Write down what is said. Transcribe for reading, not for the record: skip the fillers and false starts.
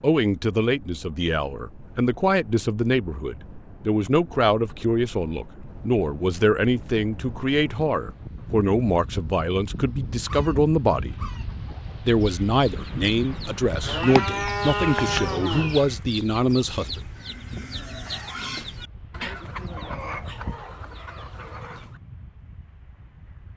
Owing to the lateness of the hour and the quietness of the neighborhood, there was no crowd of curious onlookers, nor was there anything to create horror, for no marks of violence could be discovered on the body. There was neither name, address, nor date, nothing to show who was the anonymous husband.